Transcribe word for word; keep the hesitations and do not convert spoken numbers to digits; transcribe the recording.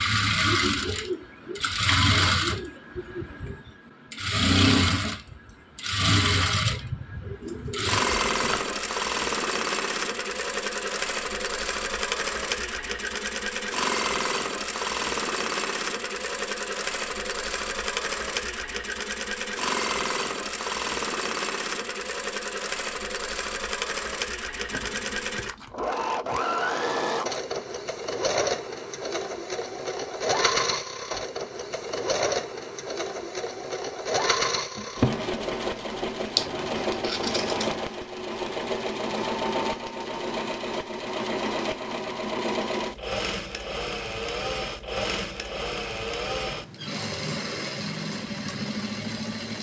(no speech)